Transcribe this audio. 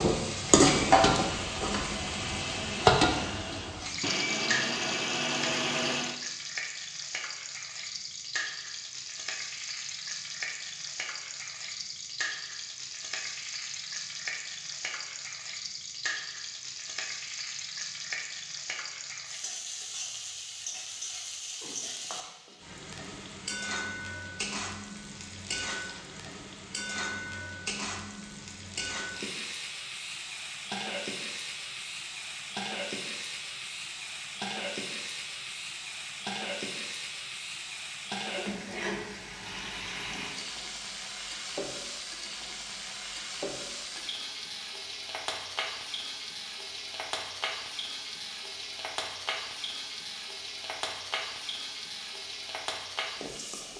(no speech)